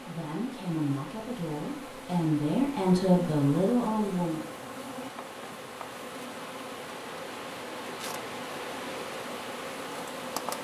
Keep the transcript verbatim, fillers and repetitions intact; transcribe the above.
Then came a knock at the door, and there entered the little old woman.